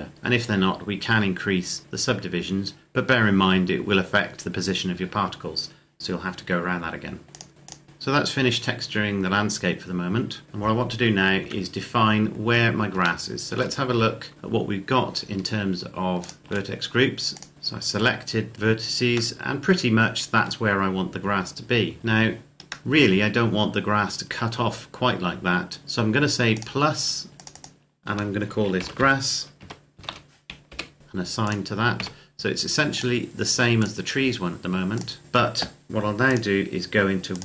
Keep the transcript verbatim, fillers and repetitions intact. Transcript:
And if they're not, we can increase the subdivisions, but bear in mind it will affect the position of your particles, so you'll have to go around that again. So that's finished texturing the landscape for the moment, and what I want to do now is define where my grass is. So let's have a look at what we've got in terms of vertex groups. So I selected vertices, and pretty much that's where I want the grass to be. Now really I don't want the grass to cut off quite like that, so I'm going to say plus, and I'm going to call this grass and assign to that. So it's essentially the same as the trees one at the moment, but what I'll now do is go into